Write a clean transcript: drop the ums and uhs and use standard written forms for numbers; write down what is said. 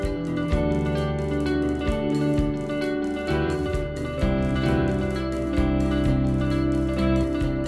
(no speech)